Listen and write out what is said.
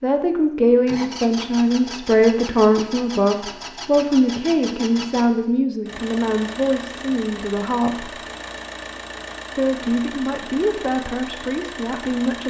There they grew gaily in the sunshine, and the spray of the torrent from above, while from the cave came the sound of music, and a man's voice singing to the harp. "Sir, do you think you might be a fair parish priest, without being much